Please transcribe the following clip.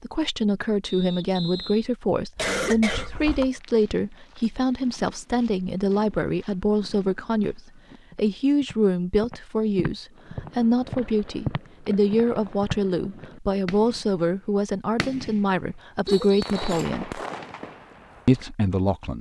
The question occurred to him again with greater force. Then 3 days later he found himself standing in the library at Borlsover-Conyers, a huge room built for use, and not for beauty, in the year of Waterloo, by a Borlsover who was an ardent admirer of the great Napoleon. It and the Lachlan.